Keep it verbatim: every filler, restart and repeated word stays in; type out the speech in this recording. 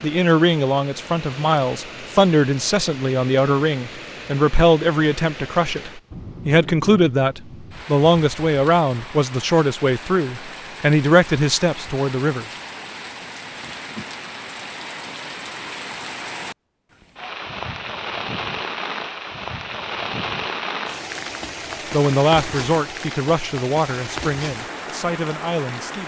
The inner ring along its front of miles thundered incessantly on the outer ring, and repelled every attempt to crush it. He had concluded that the longest way around was the shortest way through, and he directed his steps toward the river. Though in the last resort he could rush to the water and spring in, the sight of an island steep